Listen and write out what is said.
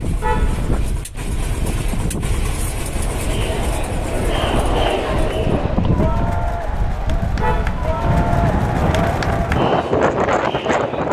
(no speech)